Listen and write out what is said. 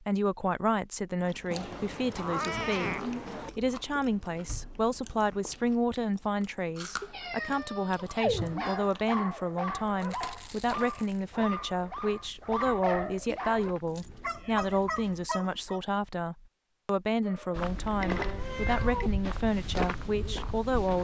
"And you are quite right," said the notary, who feared to lose his fee. "It is a charming place, well supplied with spring water and fine trees, a comfortable habitation, although abandoned for a long time, without reckoning the furniture, which, although old, is yet valuable, now that old things are so much sought after."